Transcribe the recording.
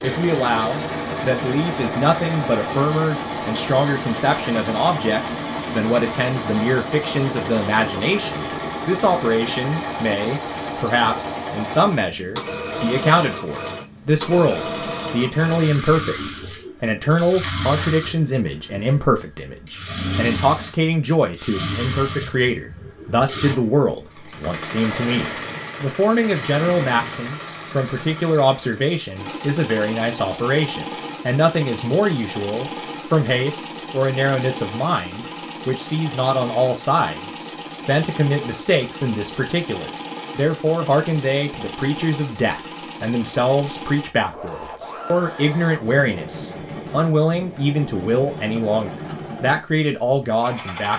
If we allow that belief is nothing but a firmer and stronger conception of an object than what attends the mere fictions of the imagination, this operation may, perhaps, in some measure, be accounted for. This world, the eternally imperfect, an eternal contradictions image, an imperfect image, an intoxicating joy to its imperfect creator. Thus did the world once seem to me. The forming of general maxims from particular observation is a very nice operation, and nothing is more usual from haste or a narrowness of mind, which sees not on all sides, than to commit mistakes in this particular. Therefore hearken they to the preachers of death, and themselves preach backwards, or ignorant wariness, unwilling even to will any longer. That created all gods and